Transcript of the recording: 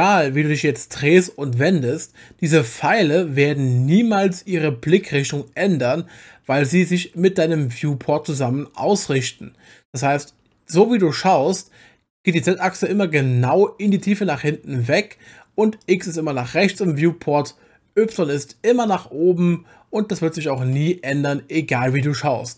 Egal, wie du dich jetzt drehst und wendest, diese Pfeile werden niemals ihre Blickrichtung ändern, weil sie sich mit deinem Viewport zusammen ausrichten. Das heißt, so wie du schaust, geht die Z-Achse immer genau in die Tiefe nach hinten weg und X ist immer nach rechts im Viewport, Y ist immer nach oben und das wird sich auch nie ändern, egal wie du schaust.